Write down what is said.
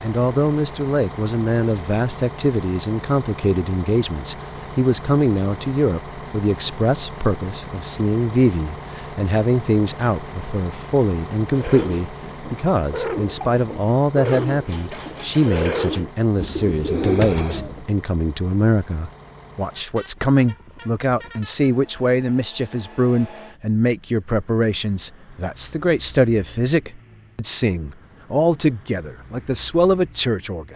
And although Mr. Lake was a man of vast activities and complicated engagements, he was coming now to Europe for the express purpose of seeing Vivi and having things out with her fully and completely, because, in spite of all that had happened, she made such an endless series of delays in coming to America. Watch what's coming, look out and see which way the mischief is brewing, and make your preparations. That's the great study of physic. Sing, all together, like the swell of a church organ.